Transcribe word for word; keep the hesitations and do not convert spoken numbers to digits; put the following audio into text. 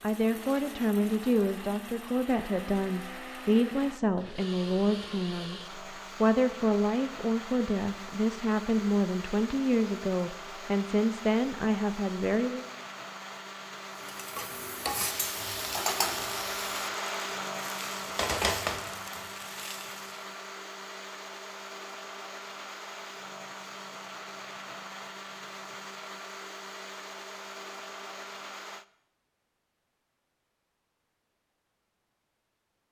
I therefore determined to do as Doctor Corbett had done, leave myself in the Lord's hands. Whether for life or for death, this happened more than twenty years ago, and since then I have had very